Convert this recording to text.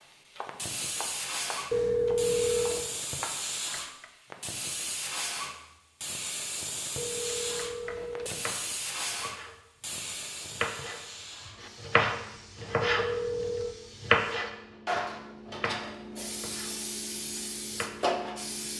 (no speech)